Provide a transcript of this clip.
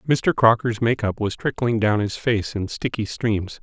Mr. Crocker's makeup was trickling down his face in sticky streams.